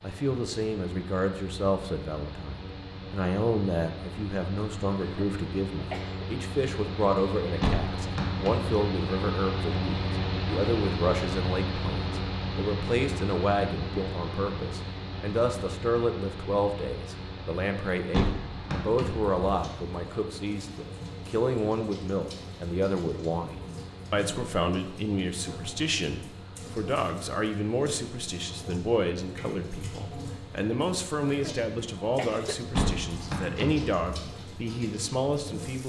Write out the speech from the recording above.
"I feel the same as regards yourself," said Valentine, "and I own that, if you have no stronger proof to give me." Each fish was brought over in a cask, one filled with river herbs and weeds, the other with rushes and lake plants. They were placed in a wagon built on purpose, and thus the sterlet lived 12 days, the lamprey 8. Both were alive when my cook seized them, killing one with milk and the other with wine. Fights were founded in mere superstition, for dogs are even more superstitious than boys and colored people. And the most firmly established of all dog superstitions is that any dog, be he the smallest and feeblest